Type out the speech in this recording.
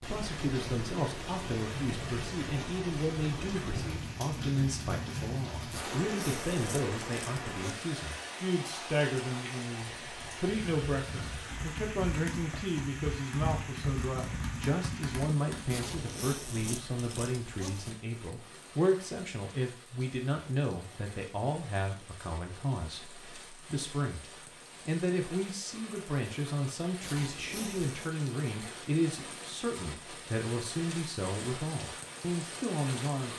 Prosecutors themselves often refuse to proceed, and even when they do proceed, often in spite of the law, really defend those they ought to be accusing. You'd staggered in the room. Could eat no breakfast. He kept on drinking tea because his mouth was so dry. Just as one might fancy the first leaves on the budding trees in April were exceptional if we did not know that they all have a common cause, the spring, and that if we see the branches on some trees shooting and turning green, it is certain that it will soon be so with all. He was still on his arms